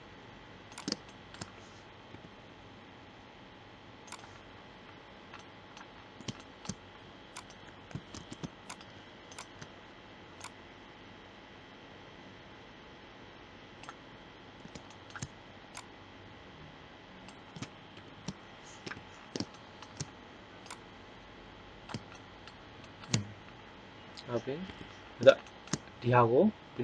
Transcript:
Okay,ဒီဟာကို